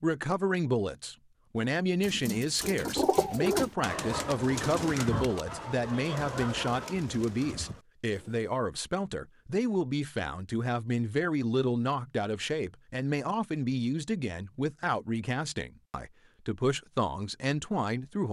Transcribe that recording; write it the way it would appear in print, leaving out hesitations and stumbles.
Recovering bullets. When ammunition is scarce, make a practice of recovering the bullets that may have been shot into a beast. If they are of spelter, they will be found to have been very little knocked out of shape and may often be used again without recasting. To push thongs and twine through